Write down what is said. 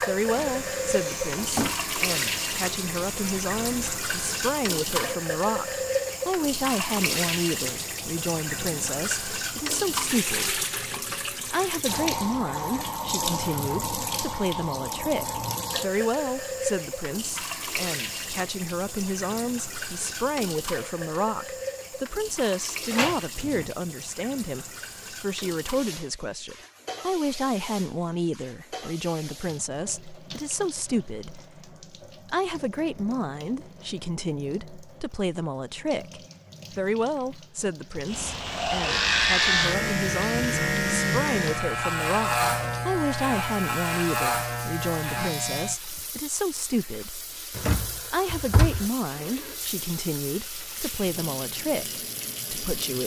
Very well, said the prince, and catching her up in his arms, he sprang with her from the rock. I wish I hadn't one either, rejoined the princess. It is so stupid. I have a great mind, she continued, to play them all a trick. Very well, said the prince, and catching her up in his arms, he sprang with her from the rock. The princess did not appear to understand him, for she retorted his question. I wish I hadn't one either, rejoined the princess. It is so stupid. I have a great mind, she continued, to play them all a trick. Very well, said the prince, and catching her up in his arms, he sprang with her from the rock. I wish I hadn't one either, rejoined the princess. It is so stupid. I have a great mind, she continued, to play them all a trick, to put you